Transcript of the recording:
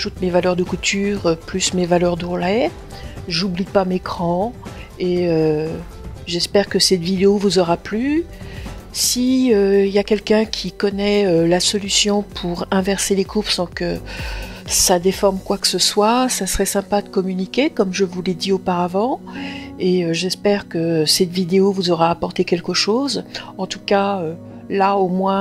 J'ajoute mes valeurs de couture plus mes valeurs d'ourlet. J'oublie pas mes crans et j'espère que cette vidéo vous aura plu. Si y a quelqu'un qui connaît la solution pour inverser les courbes sans que ça déforme quoi que ce soit, ça serait sympa de communiquer comme je vous l'ai dit auparavant. Et j'espère que cette vidéo vous aura apporté quelque chose. En tout cas, là au moins